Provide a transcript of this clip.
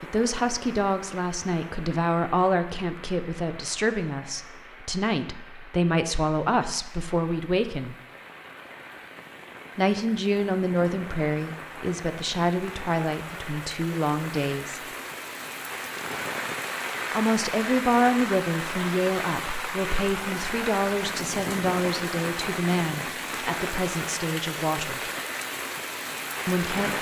If those husky dogs last night could devour all our camp kit without disturbing us, tonight they might swallow us before we'd waken. Night in June on the northern prairie is but the shadowy twilight between 2 long days. Almost every bar on the river from Yale up will pay from $3 to $7 a day to the man at the present stage of water. When camp